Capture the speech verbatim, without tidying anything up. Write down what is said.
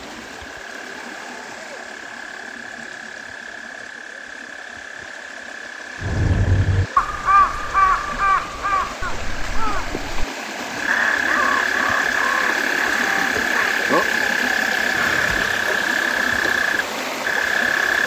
(no speech)